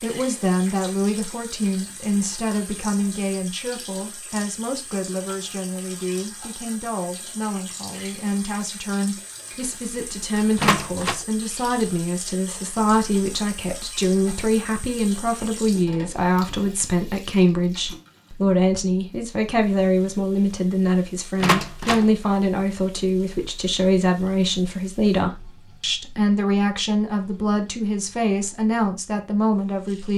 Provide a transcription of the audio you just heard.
It was then that Louis XIV, instead of becoming gay and cheerful, as most good livers generally do, became dull, melancholy, and taciturn. This visit determined my course and decided me as to the society which I kept during the 3 happy and profitable years I afterwards spent at Cambridge. Lord Antony, whose vocabulary was more limited than that of his friend, could only find an oath or two with which to show his admiration for his leader, and the reaction of the blood to his face announced that the moment of repletion